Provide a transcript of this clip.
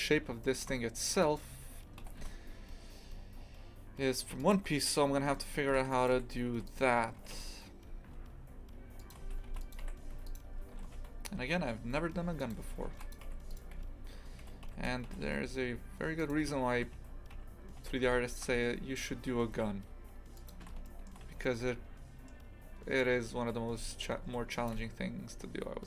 shape of this thing itself is from one piece, so I'm gonna have to figure out how to do that. And again, I've never done a gun before. And there's a very good reason why 3D artists say you should do a gun. Because it is one of the more challenging things to do, I would